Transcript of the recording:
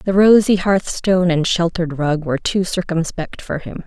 The rosy hearthstone and sheltered rug were too circumspect for him.